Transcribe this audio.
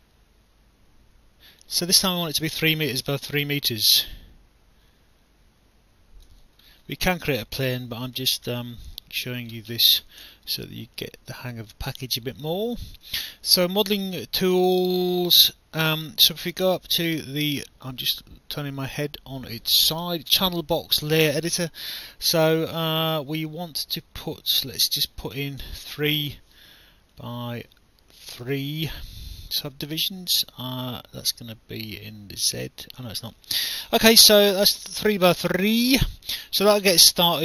So this time I want it to be 3 meters above 3 meters. We can create a plane, but I'm just showing you this so that you get the hang of the package a bit more. So modelling tools, so if we go up to the, I'm just turning my head on its side, channel box layer editor. So we want to put, let's just put in 3 by 3 subdivisions. That's going to be in the Z. Oh no, it's not. Okay, so that's 3 by 3. So that'll get started.